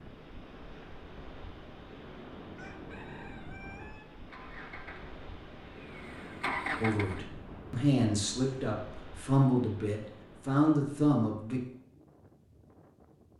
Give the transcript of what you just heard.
Over it. Hand slipped up, fumbled a bit, found the thumb of